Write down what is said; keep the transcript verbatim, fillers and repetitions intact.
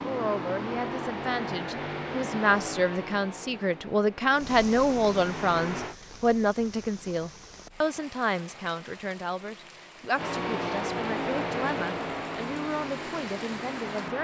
Moreover, he had this advantage: he was master of the count's secret, while the count had no hold on Franz, who had nothing to conceal. "A thousand times, count," returned Albert, "you extricated us from a great dilemma, and we were on the point of inventing a very